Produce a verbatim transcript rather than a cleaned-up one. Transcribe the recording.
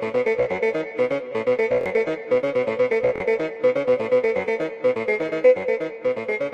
(no speech)